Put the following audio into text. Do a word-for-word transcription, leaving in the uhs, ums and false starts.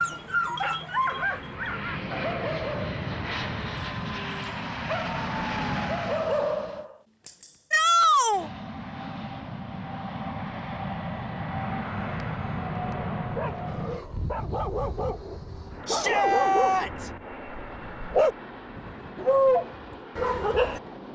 Shit!